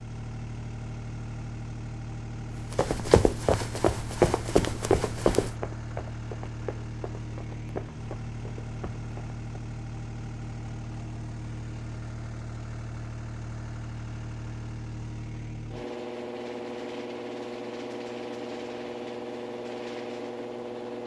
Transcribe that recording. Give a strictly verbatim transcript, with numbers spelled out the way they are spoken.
(no speech)